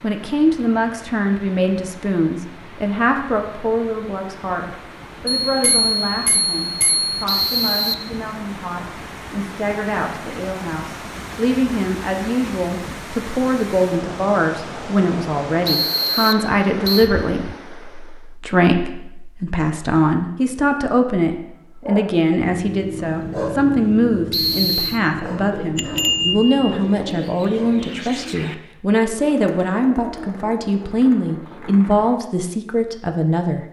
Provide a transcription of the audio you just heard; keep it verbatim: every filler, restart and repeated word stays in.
When it came to the mug's turn to be made into spoons, it half broke poor little Gluck's heart, but the brothers only laughed at him, tossed the mug into the melting pot, and staggered out to the alehouse, leaving him, as usual, to pour the gold into bars when it was all ready. Hans eyed it deliberately, drank, and passed on. He stopped to open it, and again, as he did so, something moved in the path above him. You will know how much I've already learned to trust you when I say that what I am about to confide to you plainly involves the secret of another.